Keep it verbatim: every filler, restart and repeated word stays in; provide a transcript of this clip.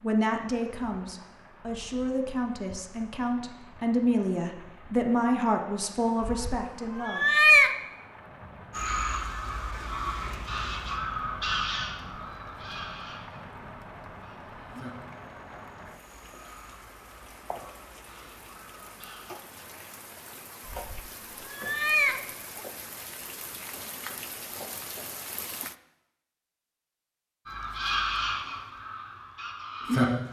When that day comes, assure the Countess and Count and Amelia that my heart was full of respect and love. Yeah.